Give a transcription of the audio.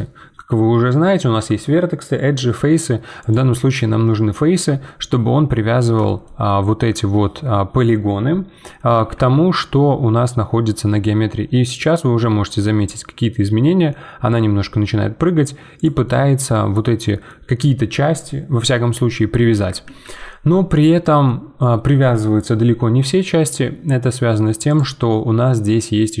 Как вы уже знаете, у нас есть вертексы, эджи, фейсы. В данном случае нам нужны фейсы, чтобы он привязывал вот эти вот полигоны к тому, что у нас находится на геометрии. И сейчас вы уже можете заметить какие-то изменения. Она немножко начинает прыгать и пытается вот эти какие-то части, во всяком случае, привязать. Но при этом привязываются далеко не все части. Это связано с тем, что у нас здесь есть